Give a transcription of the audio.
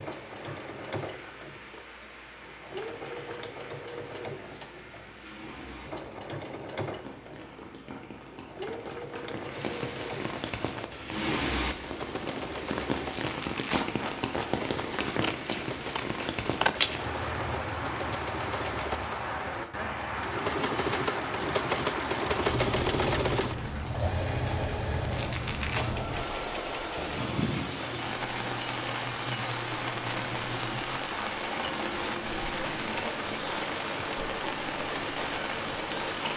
(no speech)